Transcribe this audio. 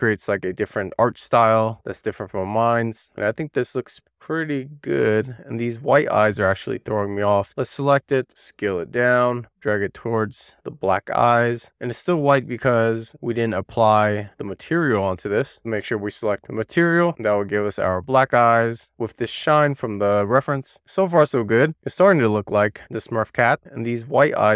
creates like a different art style that's different from mine's. And I think this looks pretty good. And these white eyes are actually throwing me off. Let's select it, scale it down, drag it towards the black eyes. And it's still white because we didn't apply the material onto this. Make sure we select the material. That will give us our black eyes with this shine from the reference. So far so good. It's starting to look like the Smurf cat. And these white eyes